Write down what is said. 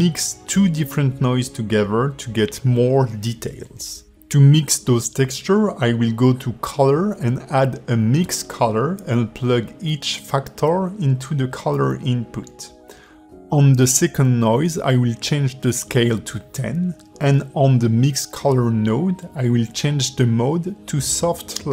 mix two different noises together to get more details. To mix those textures, I will go to color and add a mix color and plug each factor into the color input. On the second noise, I will change the scale to 10, and on the mix color node, I will change the mode to soft light.